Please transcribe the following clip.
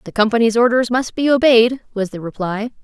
The company's orders must be obeyed, was the reply.